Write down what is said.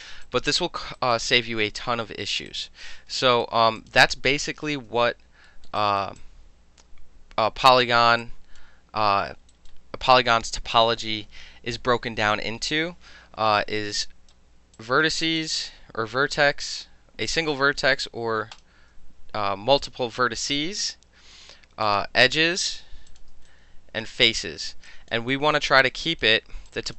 but this will save you a ton of issues. So that's basically what Polygon's topology is broken down into. Is vertices or vertex, a single vertex or multiple vertices, edges, and faces. And we want to try to keep it, the